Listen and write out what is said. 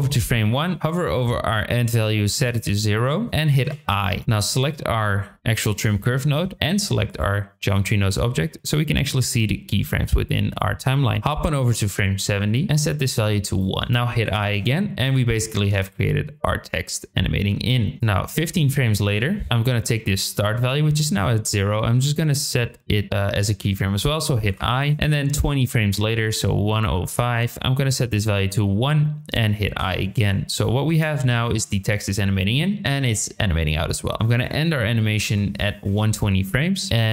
to frame 1, hover over our end value, set it to 0 and hit I. Now select our actual trim curve node and select our geometry nodes object so we can actually see the keyframes within our timeline. Hop on over to frame 70 and set this value to 1. Now hit I again and we basically have created our text animating in. Now 15 frames later, I'm going to take this start value, which is now at 0. I'm just going to set it as a keyframe as well. So hit I, and then 20 frames later, so 105, I'm going to set this value to 1 and hit I again. So what we have now is the text is animating in and it's animating out as well. I'm going to end our animation at 120 frames and